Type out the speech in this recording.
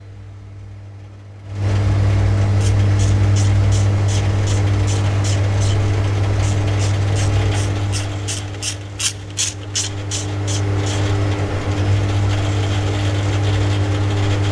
(no speech)